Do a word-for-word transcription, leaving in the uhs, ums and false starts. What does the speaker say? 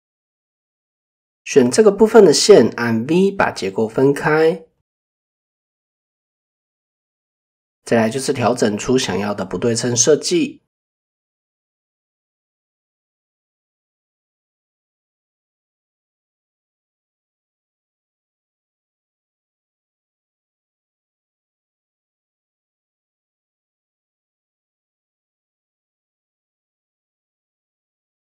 选这个部分的线，按 V 把结构分开。再来就是调整出想要的不对称设计。